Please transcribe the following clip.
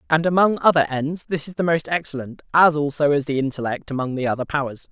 And among other ends, this is the most excellent, as also is the intellect among the other powers.